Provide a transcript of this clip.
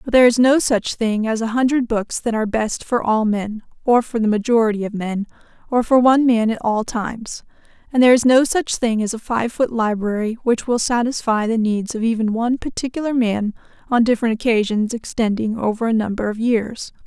There is no such thing as 100 books that are best for all men, or for the majority of men, or for one man at all times. And there is no such thing as a 5-foot library which will satisfy the needs of even one particular man on different occasions extending over a number of years.